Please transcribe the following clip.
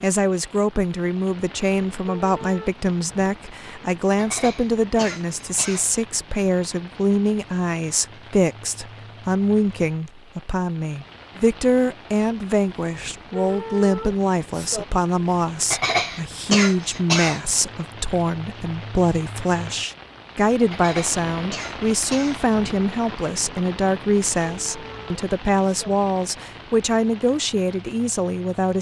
As I was groping to remove the chain from about my victim's neck, I glanced up into the darkness to see 6 pairs of gleaming eyes, fixed, unwinking, upon me. Victor and Vanquished rolled limp and lifeless upon the moss, a huge mass of torn and bloody flesh. Guided by the sound, we soon found him helpless in a dark recess, into the palace walls, which I negotiated easily without